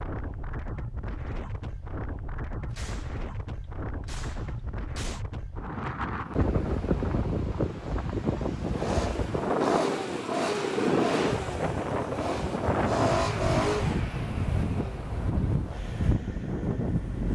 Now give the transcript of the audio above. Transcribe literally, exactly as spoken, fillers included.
(no speech)